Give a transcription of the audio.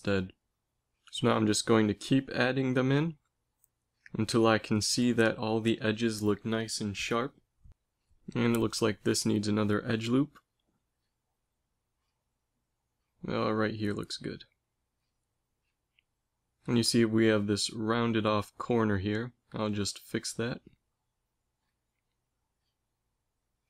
instead. So now I'm just going to keep adding them in until I can see that all the edges look nice and sharp. And it looks like this needs another edge loop. Right here looks good. And you see we have this rounded off corner here. I'll just fix that.